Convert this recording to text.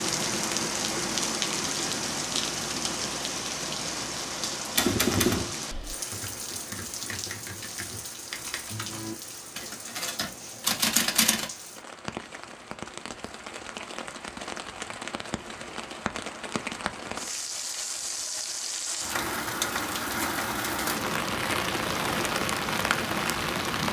(no speech)